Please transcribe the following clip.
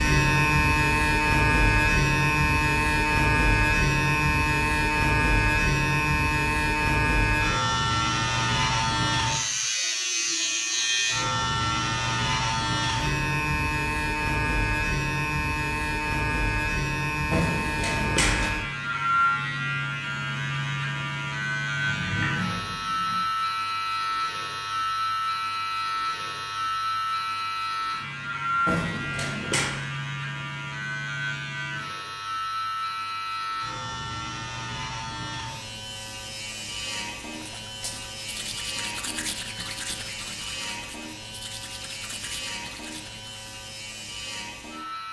(no speech)